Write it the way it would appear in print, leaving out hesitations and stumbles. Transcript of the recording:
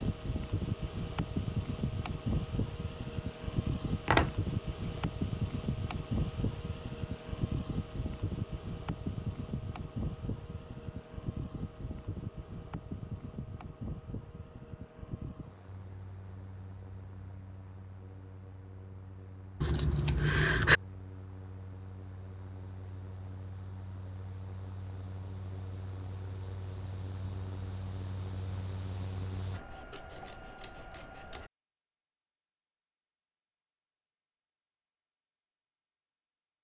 (no speech)